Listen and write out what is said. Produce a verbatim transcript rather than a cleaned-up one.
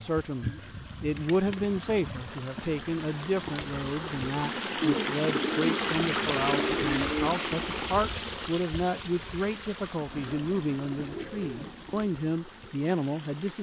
Certainly, it would have been safer to have taken a different road than that which led straight from the corral to the house, but the cart would have met with great difficulties in moving under the tree. According to him, the animal had disappeared.